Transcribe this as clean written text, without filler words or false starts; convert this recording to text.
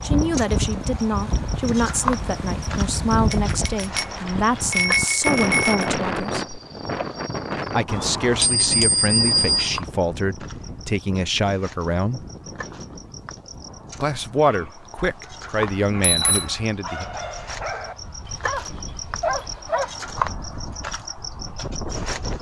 She knew that if she did not, she would not sleep that night nor smile the next day, and that seemed so unfair to others. I can scarcely see a friendly face, she faltered, taking a shy look around. "Glass of water, quick!" cried the young man, and it was handed to him.